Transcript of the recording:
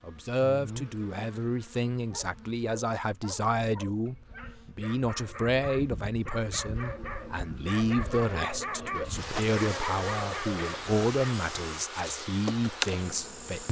Observe to do everything exactly as I have desired you. Be not afraid of any person, and leave the rest to a superior power who will order matters as he thinks fit.